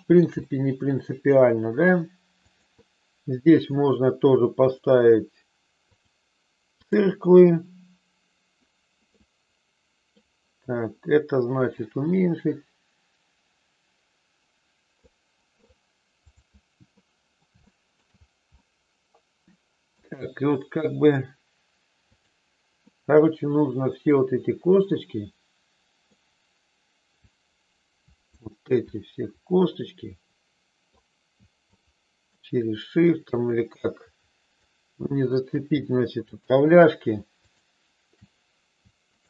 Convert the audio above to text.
В принципе, не принципиально, да? Здесь можно тоже поставить цирклы. Так, это значит уменьшить. Так, и вот как бы, короче, нужно все вот эти косточки, вот эти все косточки, через Shift там или как, не зацепить, значит, управляшки.